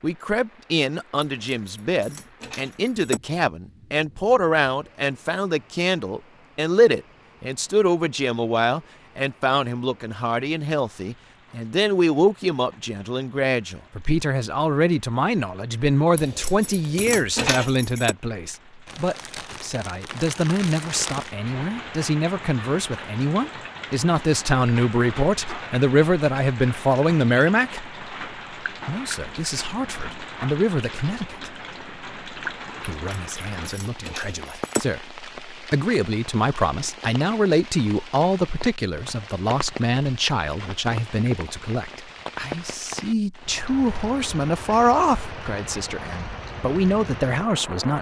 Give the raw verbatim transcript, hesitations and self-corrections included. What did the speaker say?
We crept in under Jim's bed and into the cabin and poured around and found the candle and lit it and stood over Jim a while and found him looking hearty and healthy, and then we woke him up gentle and gradual. For Peter has already, to my knowledge, been more than twenty years traveling to that place. But, said I, does the man never stop anywhere? Does he never converse with anyone? Is not this town Newburyport, and the river that I have been following the Merrimack? No, sir, this is Hartford, and the river the Connecticut. He wrung his hands and looked incredulous. Sir, agreeably to my promise, I now relate to you all the particulars of the lost man and child which I have been able to collect. I see two horsemen afar off, cried Sister Anne, but we know that their house was not